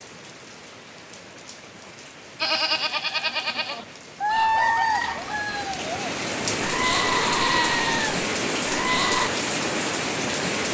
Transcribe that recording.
(no speech)